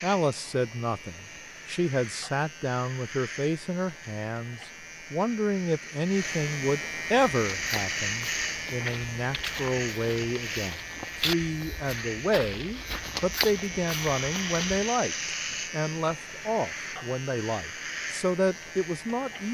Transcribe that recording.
Alice said nothing. She had sat down with her face in her hands, wondering if anything would ever happen in a natural way again. Free and away, but they began running when they liked, and left off when they liked, so that it was not